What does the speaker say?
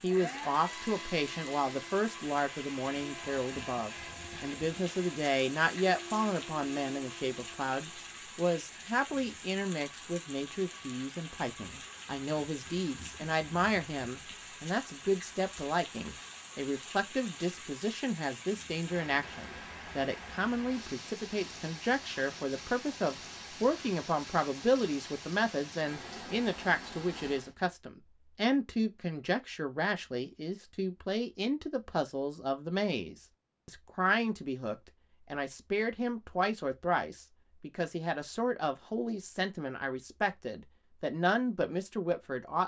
He was off to a patient while the first lark of the morning caroled above, and the business of the day, not yet fallen upon men in the shape of cloud, was happily intermixed with nature's bees and piping. I know of his deeds, and I admire him, and that's a good step to liking. A reflective disposition has this danger in action, that it commonly precipitates conjecture for the purpose of working upon probabilities with the methods and in the tracks to which it is accustomed. And to conjecture rashly is to play into the puzzles of the maze. He was crying to be hooked, and I spared him twice or thrice, because he had a sort of holy sentiment I respected, that none but Mr. Whitford ought